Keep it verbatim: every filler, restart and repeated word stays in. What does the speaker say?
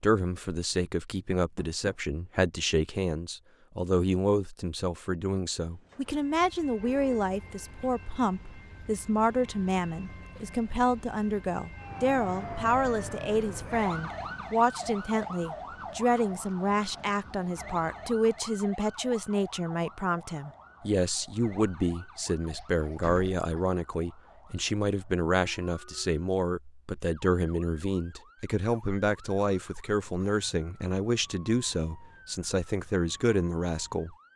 Durham, for the sake of keeping up the deception, had to shake hands, although he loathed himself for doing so. We can imagine the weary life this poor pump, this martyr to Mammon, is compelled to undergo. Daryl, powerless to aid his friend, watched intently, dreading some rash act on his part to which his impetuous nature might prompt him. Yes, you would be, said Miss Berengaria ironically, and she might have been rash enough to say more, but that Durham intervened. I could help him back to life with careful nursing, and I wish to do so, since I think there is good in the rascal.